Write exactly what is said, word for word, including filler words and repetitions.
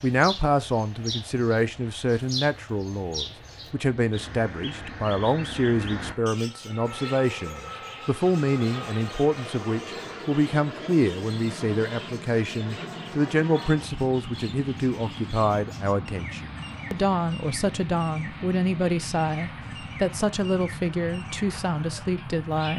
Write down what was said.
We now pass on to the consideration of certain natural laws, which have been established by a long series of experiments and observations, the full meaning and importance of which will become clear when we see their application to the general principles which have hitherto occupied our attention. A dawn, or such a dawn, would anybody sigh, that such a little figure too sound asleep did lie?